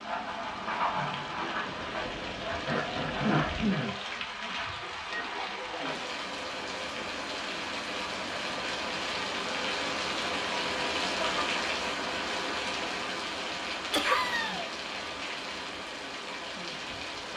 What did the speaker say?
(no speech)